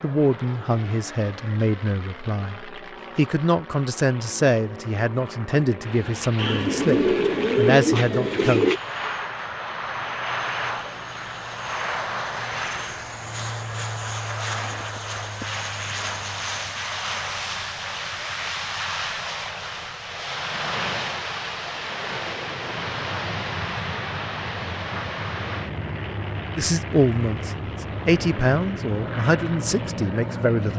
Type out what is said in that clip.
The warden hung his head and made no reply. He could not condescend to say that he had not intended to give his son-in-law the slip, and as he had not the courage... This is all nonsense. £80 or 160 makes very little